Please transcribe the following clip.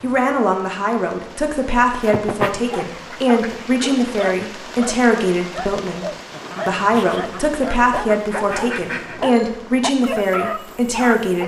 He ran along the high road, took the path he had before taken, and, reaching the ferry, interrogated the boatman. The high road took the path he had before taken, and, reaching the ferry, interrogated